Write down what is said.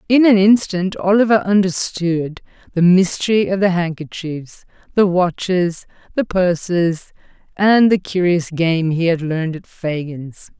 In an instant, Oliver understood the mystery of the handkerchiefs, the watches, the purses, and the curious game he had learned at Fagin's.